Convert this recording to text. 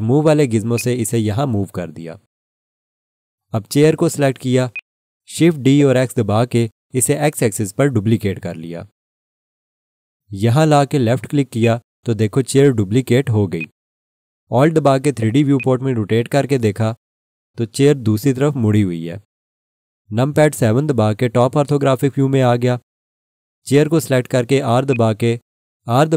Move वाले Gizmo से इसे यहाँ मूव कर दिया। अब चेयर को सिलेक्ट किया, शिफ्ट डी और एक्स दबा के इसे एक्स एक्सिस पर डुप्लीकेट कर लिया। यहाँ ला के लेफ्ट क्लिक किया तो देखो चेयर डुप्लीकेट हो गई। ऑल्ट दबा के 3D व्यू पोर्ट में रोटेट करके देखा तो चेयर दूसरी तरफ मुड़ी हुई है। नमपैड 7 दबा के टॉप ऑर्थोग्राफिक व्यू में आ गया। चेयर को सिलेक्ट करके R दबा